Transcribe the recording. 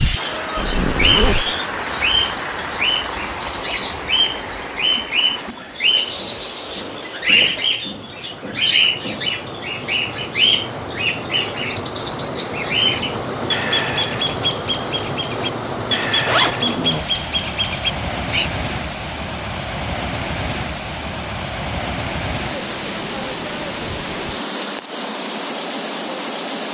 (no speech)